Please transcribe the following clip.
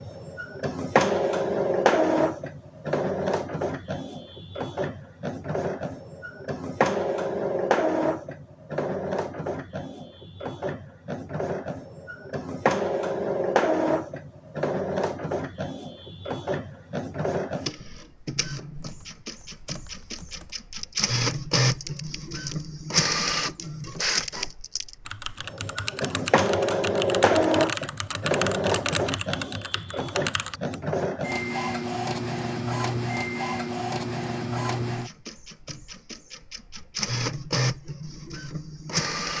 (no speech)